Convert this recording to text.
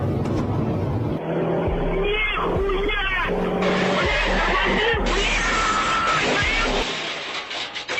(no speech)